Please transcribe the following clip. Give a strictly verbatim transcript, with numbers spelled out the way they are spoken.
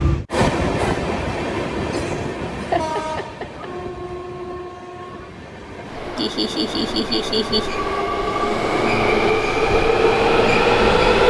Hihihihihihi.